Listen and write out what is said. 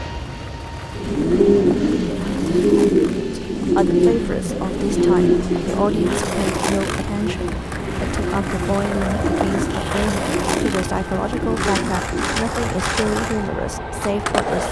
Other favorites of this time, the audience paid no attention, but took up the boiling against the framing to the psychological fact that nothing is truly humorous save what was